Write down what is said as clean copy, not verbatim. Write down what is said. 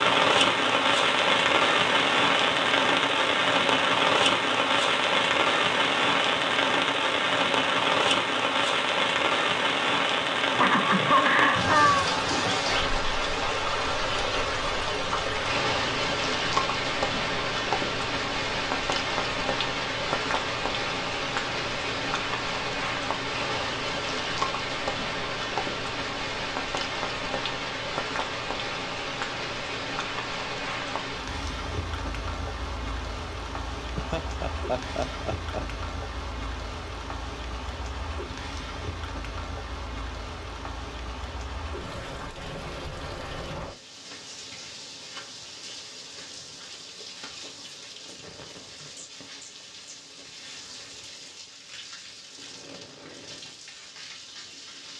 (no speech)